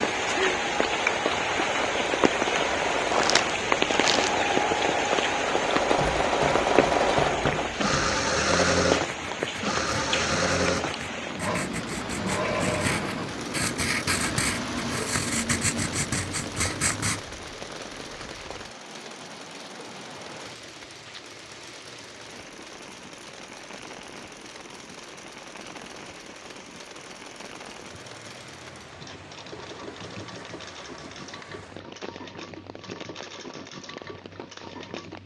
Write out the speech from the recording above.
(no speech)